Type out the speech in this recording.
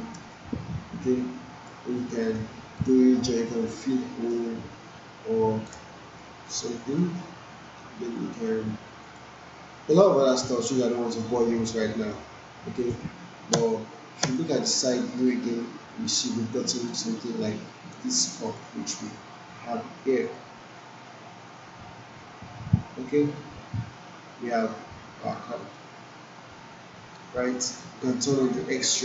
Okay, you can do Java feed or something. Then you can a lot of other stuff, so I don't want to bore you right now. Okay, but if you look at the side view again, you see we've gotten something like this up, which we have here. Okay, we have our card, right? You can turn on the extra